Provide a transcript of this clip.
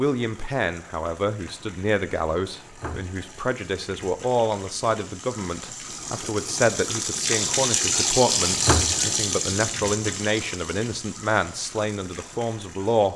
William Penn, however, who stood near the gallows, and whose prejudices were all on the side of the government, afterwards said that he could see in Cornish's deportment nothing but the natural indignation of an innocent man slain under the forms of law.